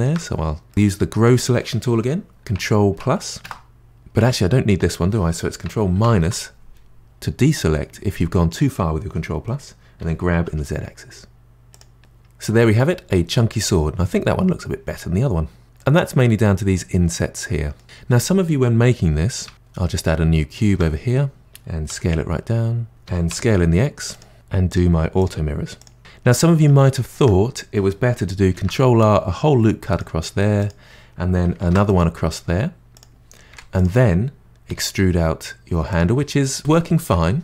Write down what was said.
there, so I'll use the Grow selection tool again, Control+, but actually I don't need this one, do I? So it's Control- to deselect if you've gone too far with your Control+, and then grab in the Z-axis. So there we have it, a chunky sword, and I think that one looks a bit better than the other one. And that's mainly down to these insets here. Now some of you when making this, I'll just add a new cube over here, and scale it right down, and scale in the X, and do my auto mirrors. Now some of you might have thought it was better to do Control-R, a whole loop cut across there, and then another one across there, and then extrude out your handle, which is working fine,